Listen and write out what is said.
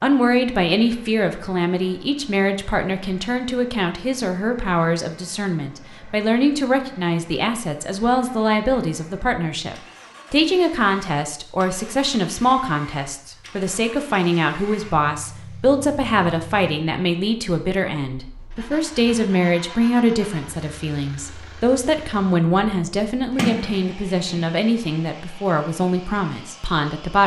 Unworried by any fear of calamity, each marriage partner can turn to account his or her powers of discernment by learning to recognize the assets as well as the liabilities of the partnership. Staging a contest, or a succession of small contests, for the sake of finding out who is boss, builds up a habit of fighting that may lead to a bitter end. The first days of marriage bring out a different set of feelings, those that come when one has definitely obtained possession of anything that before was only promise. Pond at the bottom.